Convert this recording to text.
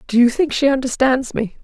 Do you think she understands me?